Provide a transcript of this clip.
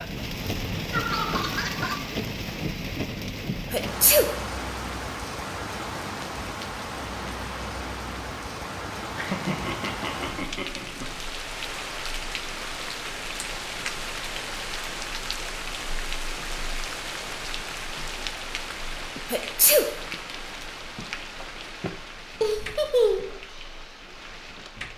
(no speech)